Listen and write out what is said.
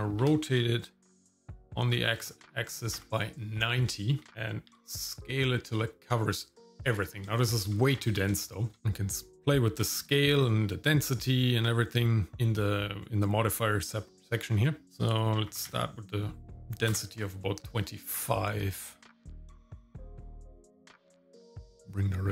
rotate it on the x-axis by 90 and scale it till it covers everything. Now this is way too dense though. I can play with the scale and the density and everything in the modifier section here. So let's start with the density of about 25. Bring the